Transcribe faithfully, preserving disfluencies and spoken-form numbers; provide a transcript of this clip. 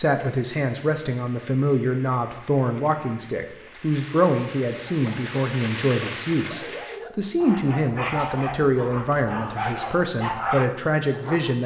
sat with his hands resting on the familiar knobbed thorn walking stick, whose growing he had seen before he enjoyed its use. The scene to him was not the material environment of his person, but a tragic vision